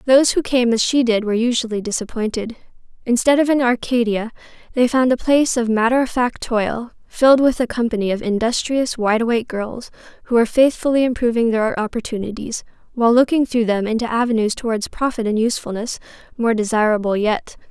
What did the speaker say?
Those who came as she did were usually disappointed. Instead of an Arcadia, they found a place of matter-of-fact toil, filled with a company of industrious, wide-awake girls who were faithfully improving their opportunities, while looking through them into avenues towards profit and usefulness, more desirable yet.